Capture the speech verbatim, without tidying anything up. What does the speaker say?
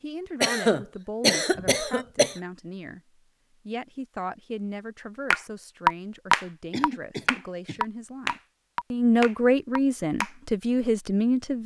He entered on it with the boldness of a practiced mountaineer. Yet he thought he had never traversed so strange or so dangerous a glacier in his life. Seeing no great reason to view his diminutive